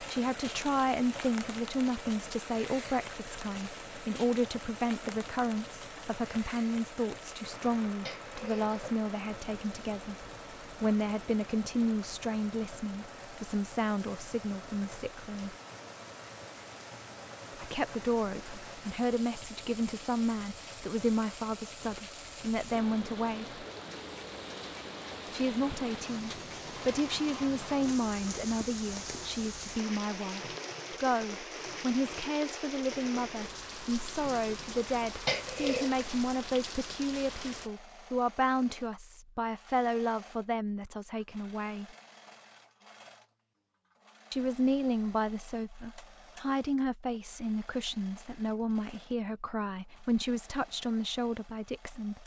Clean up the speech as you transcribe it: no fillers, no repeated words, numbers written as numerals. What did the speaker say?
She had to try and think of little nothings to say all breakfast time in order to prevent the recurrence of her companion's thoughts too strongly to the last meal they had taken together, when there had been a continual strained listening for some sound or signal from the sick room. "I kept the door open, and heard a message given to some man that was in my father's study, and that then went away. She is not 18, but if she is in the same mind another year she is to be my wife. Go, when his cares for the living mother and sorrow for the dead seem to make him one of those peculiar people who are bound to us by a fellow love for them that are taken away." She was kneeling by the sofa, hiding her face in the cushions that no one might hear her cry, when she was touched on the shoulder by Dixon.